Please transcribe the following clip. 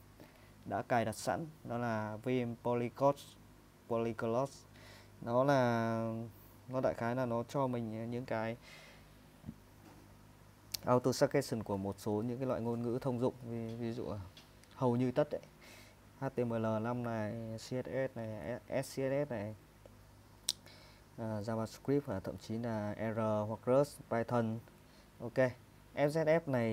đã cài đặt sẵn, đó là VM Polyglot. Nó đại khái là nó cho mình những cái auto suggestion của một số những cái loại ngôn ngữ thông dụng, ví dụ hầu như tất đấy, HTML5 này, CSS này, SCSS này, JavaScript và thậm chí là R hoặc Rust, Python. Ok, FZF này